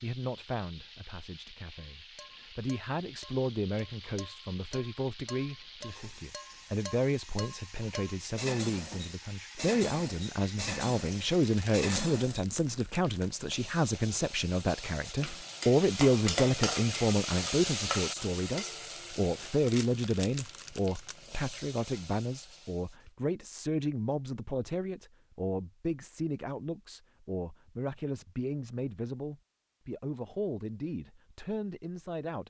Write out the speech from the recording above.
he had not found a passage to Cathay, but he had explored the American coast from the 34th degree to the 50th, and at various points had penetrated several leagues into the country. Mary Alden, as Mrs. Alving, shows in her intelligent and sensitive countenance that she has a conception of that character, or it deals with delicate informal anecdote as the short story does, or fairy legerdemain, or patriotic banners, or great surging mobs of the proletariat, or big scenic outlooks, or miraculous beings made visible. Be overhauled indeed, turned inside out,